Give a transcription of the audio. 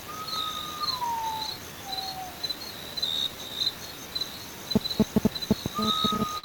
(no speech)